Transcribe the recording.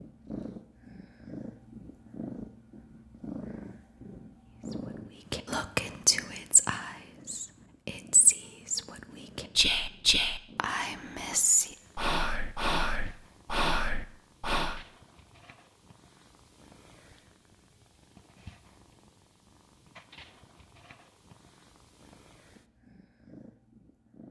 Look into its eyes. It sees what we can. I miss you.